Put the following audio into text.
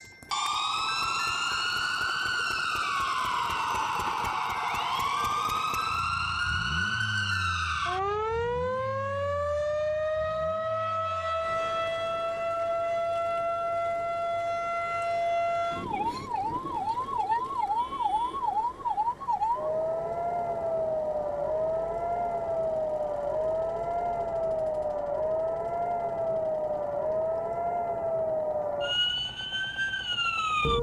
(no speech)